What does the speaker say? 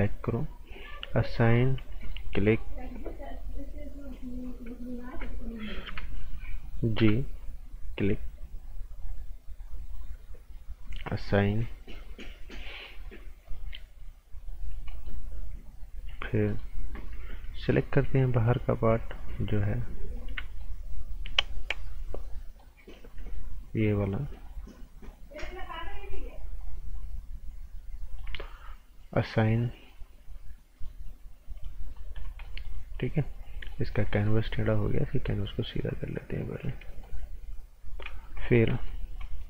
Back करो, assign, click जी, click assign, फिर select करते हैं बाहर का पार्ट जो है ये वाला, असाइन, ठीक है। इसका कैनवस टेढ़ा हो गया, फिर कैनवस को सीधा कर लेते हैं पहले, फिर